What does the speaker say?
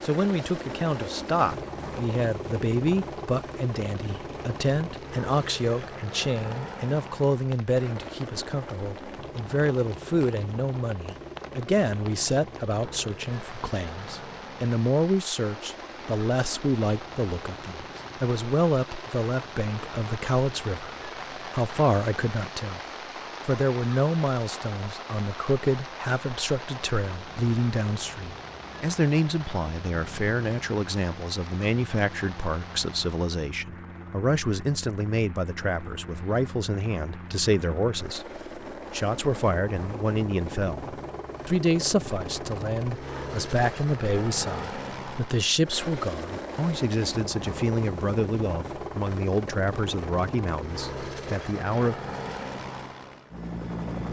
So when we took account of stock, we had the baby, Buck and Dandy, a tent, an ox yoke and chain, enough clothing and bedding to keep us comfortable, and very little food and no money. Again we set about searching for clams, and the more we searched, the less we liked the look of things. I was well up the left bank of the Cowlitz River. How far I could not tell, for there were no milestones on the crooked, half-obstructed trail leading downstream. As their names imply, they are fair natural examples of the manufactured parks of civilization. A rush was instantly made by the trappers, with rifles in hand, to save their horses. Shots were fired, and one Indian fell. 3 days sufficed to land us back in the bay we sought, but the ships were gone. Always existed such a feeling of brotherly love among the old trappers of the Rocky Mountains that the hour of